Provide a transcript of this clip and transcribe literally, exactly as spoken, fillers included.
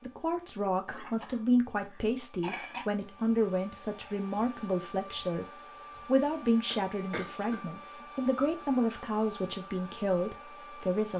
The quartz rock must have been quite pasty when it underwent such remarkable flexures, without being shattered into fragments. In the great number of cows which have been killed, there is a